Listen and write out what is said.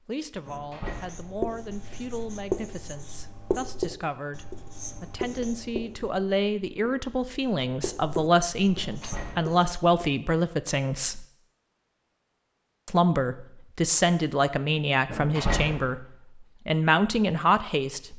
Least of all had the more than feudal magnificence, thus discovered, a tendency to allay the irritable feelings of the less ancient and less wealthy Berlifitzings. Slumber descended like a maniac from his chamber, and mounting in hot haste